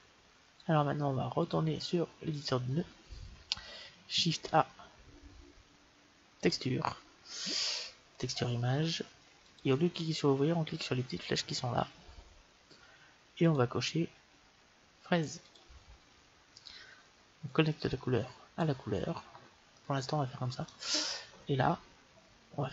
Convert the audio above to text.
Alors maintenant on va retourner sur l'éditeur de nœuds, Shift A, texture image, et au lieu de cliquer sur ouvrir, on clique sur les petites flèches qui sont là, et on va cocher fraise. On connecte la couleur à la couleur, pour l'instant on va faire comme ça, et là